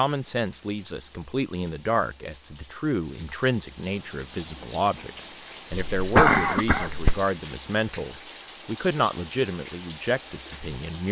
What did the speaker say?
Common sense leaves us completely in the dark as to the true, intrinsic nature of physical objects, and if there were good reason to regard them as mental, we could not legitimately reject this opinion